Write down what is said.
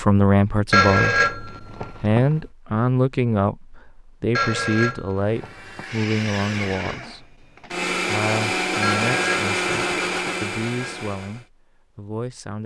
from the ramparts above, and, on looking up, they perceived a light moving along the walls. While, in the next instant, the breeze swelling, the voice sounded